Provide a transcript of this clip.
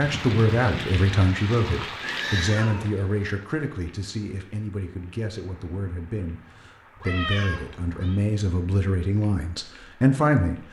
Scratched the word out every time she wrote it, examined the erasure critically to see if anybody could guess at what the word had been, then buried it under a maze of obliterating lines, and finally